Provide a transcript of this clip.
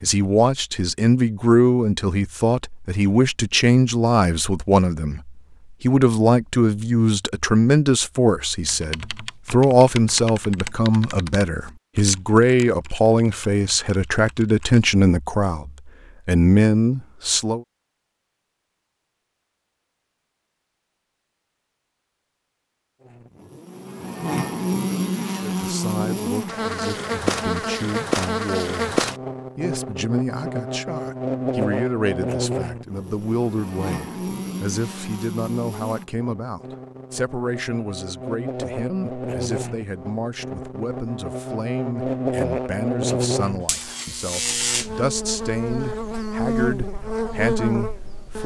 As he watched, his envy grew until he thought that he wished to change lives with one of them. He would have liked to have used a tremendous force, he said, throw off himself and become a better. His gray, appalling face had attracted attention in the crowd, and men slowly at the side looked as if it had been chewed by wolves. Yes, but Jiminy, I got shot. He reiterated this fact in a bewildered way, as if he did not know how it came about. Separation was as great to him as if they had marched with weapons of flame and banners of sunlight. Himself, dust-stained, haggard, panting,